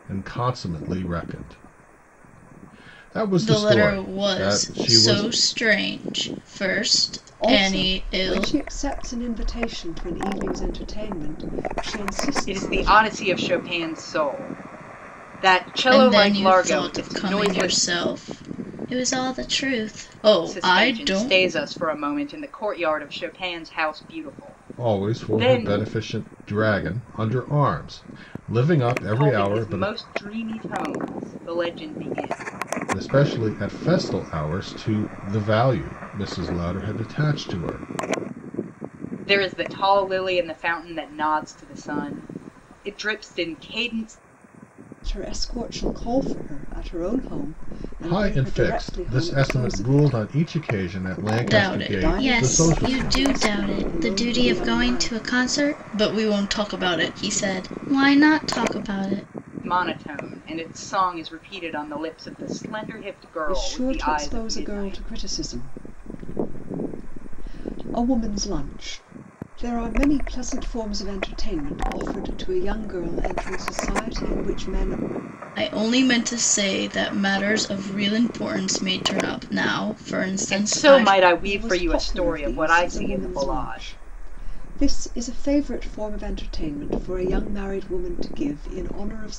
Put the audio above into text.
and consummately reckoned. That was the story. The letter was so strange. First, also, Annie ill. When she accepts an invitation to an evening's entertainment, she insists. It is the odyssey of Chopin's soul. That cello-like Largo is noiseless. Yourself. It was all the truth. Oh, Suspension stays us for a moment in the courtyard of Chopin's House Beautiful. Always for the beneficent dragon under arms, living up every hour. But most dreamy tones, the legend begins. Especially at festal hours, to the value Mrs. Lauder had attached to her. There is the tall lily in the fountain that nods to the sun. It drips in cadence. Her escort shall call for her at her own home. High and fixed, this estimate ruled on each occasion at Lancaster Gate. Yes, you do doubt it. The duty of going to a concert? But we won't talk about it, he said. Why not talk about it? Monotone, and its song is repeated on the lips of the slender-hipped girl with the eyes of midnight. Is sure to expose a girl to criticism. A woman's lunch. There are many pleasant forms of entertainment offered to a young girl entering society in which men... I only meant to say that matters of real importance may turn up now, for instance... And so might I weave for you a story of what I see in the Ballage. This is a favourite form of entertainment for a young married woman to give in honour of